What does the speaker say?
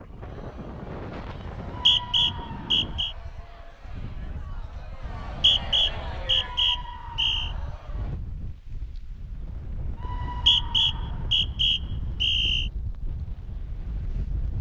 (no speech)